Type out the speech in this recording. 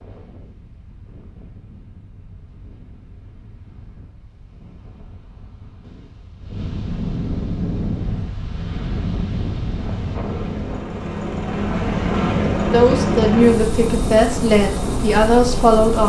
Those that knew the picket beds led, the others followed on.